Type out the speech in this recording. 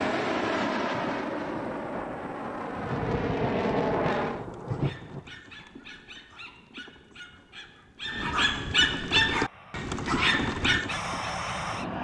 (no speech)